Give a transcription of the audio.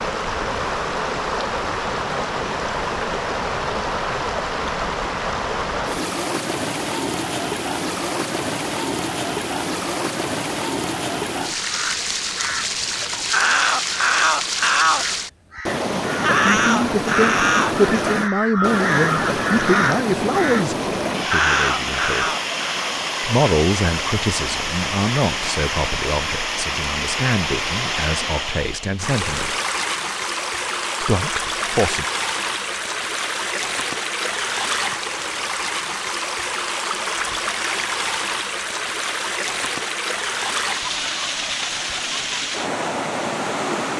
Put it in my morning, keep in my flowers. Morals and criticism are not so properly objects of the understanding as of taste and sentiment. Blunt, forcible.